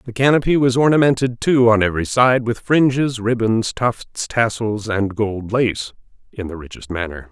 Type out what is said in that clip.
The canopy was ornamented too on every side with fringes, ribbons, tufts, tassels, and gold lace, in the richest manner.